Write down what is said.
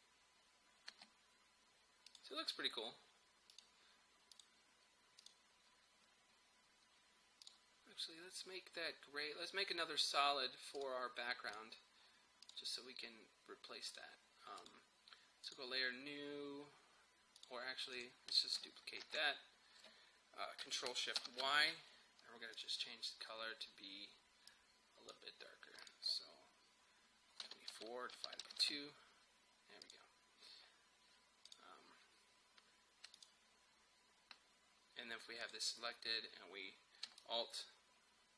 So it looks pretty cool. Actually, let's make that gray. Let's make another solid for our background, just so we can replace that. So go layer new, or actually, let's just duplicate that. Control Shift Y, and we're going to just change the color to be a little bit darker. So 24 divided by 2. There we go. And then if we have this selected and we Alt